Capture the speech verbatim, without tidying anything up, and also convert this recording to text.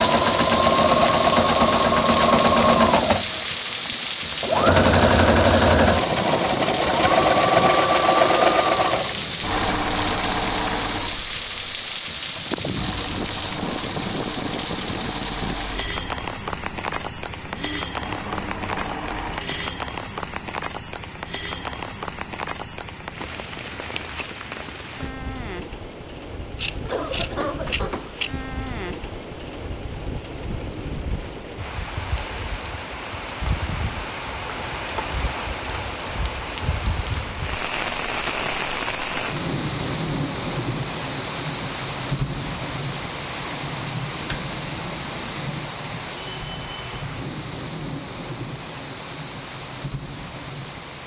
(no speech)